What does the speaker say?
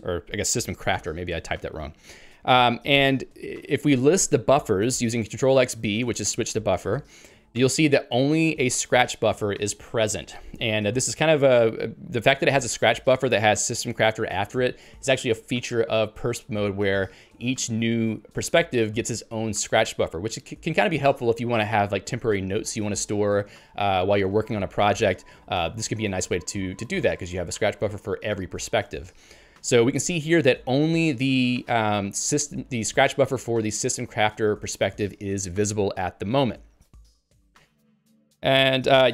or I guess system crafter, maybe I typed that wrong. And if we list the buffers using Control-X-B, which is switch to buffer, you'll see that only a scratch buffer is present. And this is kind of the fact that it has a scratch buffer that has system crafter after it is actually a feature of Persp mode, where each new perspective gets its own scratch buffer, which can kind of be helpful if you want to have like temporary notes you want to store while you're working on a project. This could be a nice way to do that, because you have a scratch buffer for every perspective. So we can see here that only the scratch buffer for the system crafter perspective is visible at the moment. And